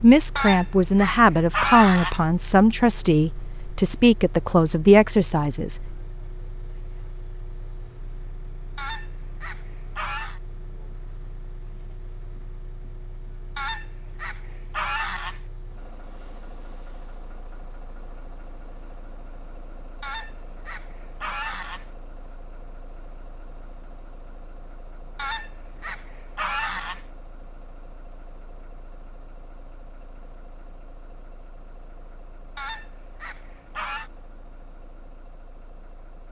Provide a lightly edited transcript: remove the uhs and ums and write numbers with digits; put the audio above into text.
Miss Cramp was in the habit of calling upon some trustee to speak at the close of the exercises.